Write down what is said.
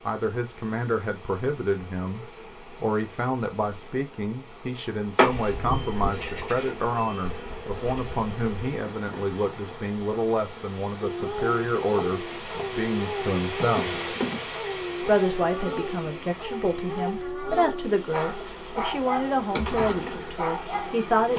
Either his commander had prohibited him, or he found that by speaking he should in some way compromise the credit or honor of one upon whom he evidently looked as being little less than one of a superior order of beings to himself. Brother's wife had become objectionable to him, but as to the girl, if she wanted a home for a week or two, he thought it